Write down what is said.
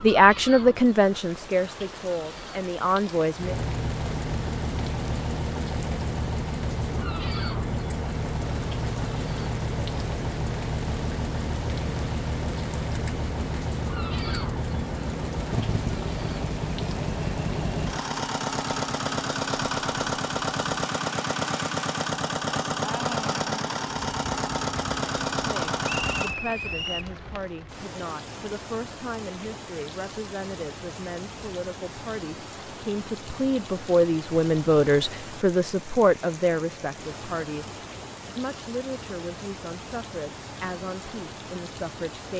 The action of the convention scarcely told, and the envoys The president and his party could not. For the first time in history, representatives of men's political parties came to plead before these women voters for the support of their respective parties. Much literature was used on suffrage, as on peace in the suffrage state.